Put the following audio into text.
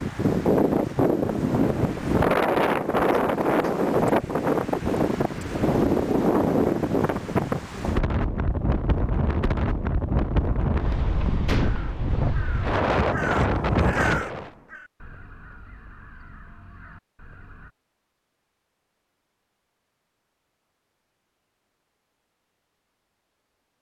(no speech)